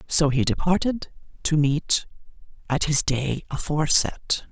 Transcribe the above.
So he departed to meet at his day aforeset.